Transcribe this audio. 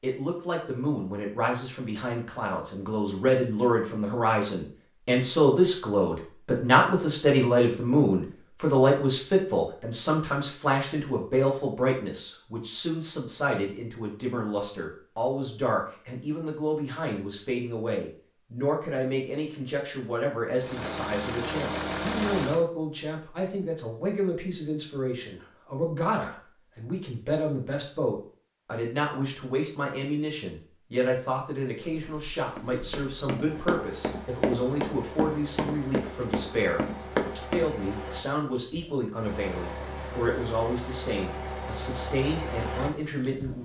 It looked like the moon when it rises from behind clouds and glows red and lurid from the horizon. And so this glowed, but not with the steady light of the moon, for the light was fitful and sometimes flashed into a baleful brightness, which soon subsided into a dimmer luster. All was dark, and even the glow behind was fading away, nor could I make any conjecture whatever as to the size of the channel. "Do you know, Melick, old chap, I think that's a regular piece of inspiration. A regatta, and we can bet on the best boat." I did not wish to waste my ammunition, yet I thought that an occasional shot might serve some good purpose if it was only to afford me some relief from despair. Which failed me, sound was equally unavailing, for it was always the same, a sustained and unintermittent